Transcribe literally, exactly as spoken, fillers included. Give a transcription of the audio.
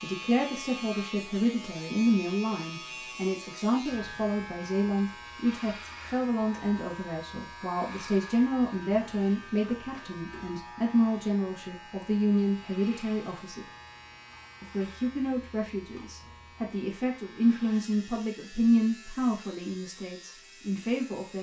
It declared its stadholdership hereditary in the male line, and its example was followed by Zeeland, Utrecht, Gelderland and Overijssel, while the States-General in their turn made the captain and admiral-generalship of the Union hereditary offices. The Huguenot refuges had the effect of influencing public opinion powerfully in the States in favour of their